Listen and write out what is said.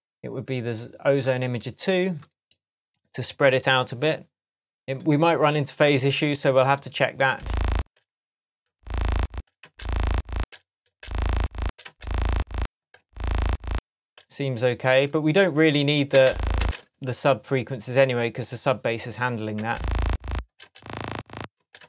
it would be the Ozone Imager 2 to spread it out a bit. We might run into phase issues, so we'll have to check that. Seems okay, but we don't really need the sub frequencies anyway, because the sub bass is handling that.